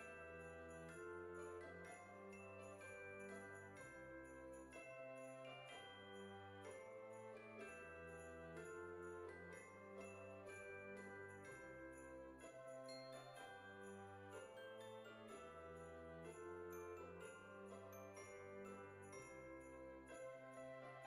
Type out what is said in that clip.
(no speech)